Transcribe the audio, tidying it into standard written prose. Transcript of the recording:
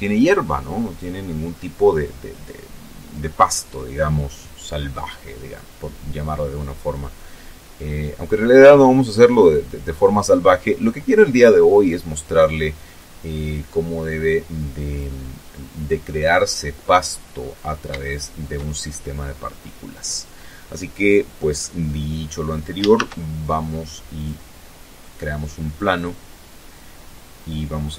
tiene hierba, ¿no? No tiene ningún tipo de pasto, digamos, salvaje, digamos, por llamarlo de alguna forma. Aunque en realidad no vamos a hacerlo de forma salvaje, lo que quiero el día de hoy es mostrarle cómo debe de crearse pasto a través de un sistema de partículas. Así que, pues, dicho lo anterior, vamos y creamos un plano y vamos